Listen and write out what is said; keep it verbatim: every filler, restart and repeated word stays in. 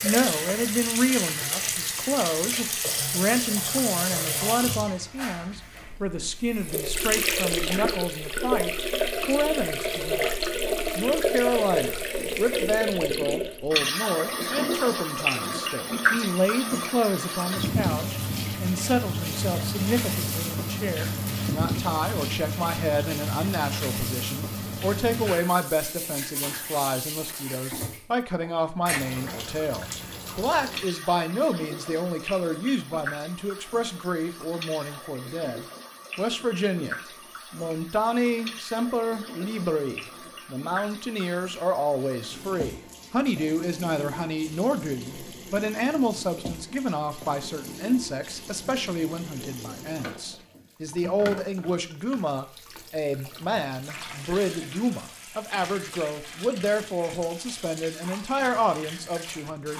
No, it had been real enough. His clothes, rent and torn, and the blood upon his hands, where the skin had been scraped from his knuckles in the fight, were evidence to that. North Carolina, Rip Van Winkle, Old North, and Turpentine State. He laid the clothes upon the couch and settled himself significantly in the chair. Not tie or check my head in an unnatural position, or take away my best defense against flies and mosquitoes by cutting off my mane or tail. Black is by no means the only color used by men to express grief or mourning for the dead. West Virginia, Montani semper liberi. The mountaineers are always free. Honeydew is neither honey nor dew, but an animal substance given off by certain insects, especially when hunted by ants. Is the Old English guma a man, brid guma, of average growth, would therefore hold suspended an entire audience of two hundred